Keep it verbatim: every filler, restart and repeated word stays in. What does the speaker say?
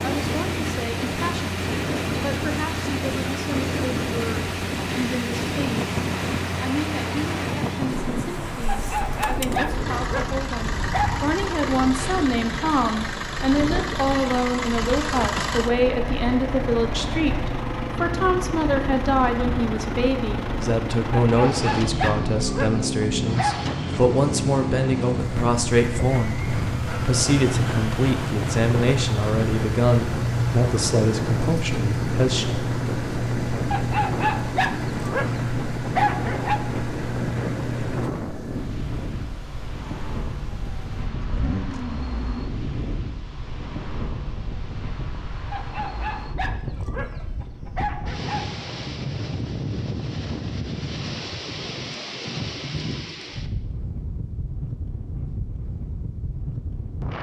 I was going to say compassion, but perhaps because of misunderstood word using this theme, I mean that human affections and sympathies have a most powerful hold on me. Barney had one son named Tom, and they lived all alone in a little house away at the end of the village street, for Tom's mother had died when he was a baby. Zeb took no notice of these grotesque demonstrations, but once more bending over the prostrate form, proceeded to complete the examination already begun. Not the slightest compunction, has she?